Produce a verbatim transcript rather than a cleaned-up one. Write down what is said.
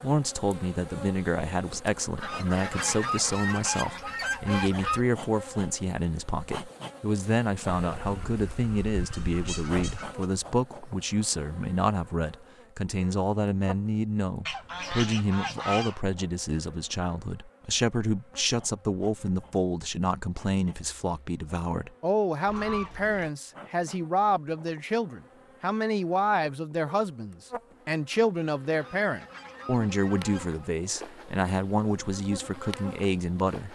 Lawrence told me that the vinegar I had was excellent and that I could soak the stone myself, and he gave me three or four flints he had in his pocket. It was then I found out how good a thing it is to be able to read, for this book, which you, sir, may not have read, contains all that a man need know, purging him of all the prejudices of his childhood. A shepherd who shuts up the wolf in the fold should not complain if his flock be devoured. Oh, how many parents has he robbed of their children? How many wives of their husbands, and children of their parents? Oranger would do for the vase, and I had one which was used for cooking eggs and butter.